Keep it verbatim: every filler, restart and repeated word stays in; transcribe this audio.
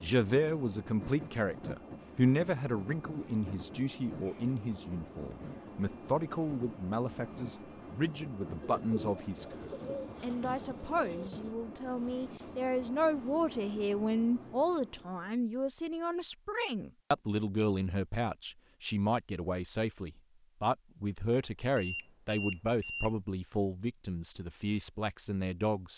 Javert was a complete character, who never had a wrinkle in his duty or in his uniform, methodical with malefactors, rigid with the buttons of his coat. And I suppose you will tell me there is no water here when all the time you are sitting on a spring. Without the little girl in her pouch, she might get away safely, but with her to carry, they would both probably fall victims to the fierce blacks and their dogs.